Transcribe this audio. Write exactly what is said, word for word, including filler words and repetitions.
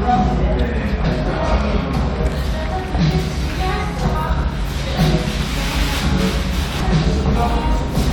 (no speech)